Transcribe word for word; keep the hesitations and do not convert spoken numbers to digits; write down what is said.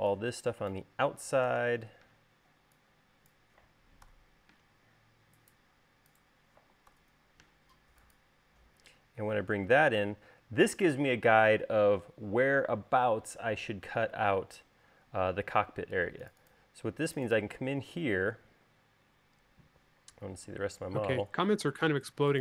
all this stuff on the outside. And when I bring that in, this gives me a guide of whereabouts I should cut out uh, the cockpit area. So what this means, I can come in here. I want to see the rest of my model. Okay, comments are kind of exploding.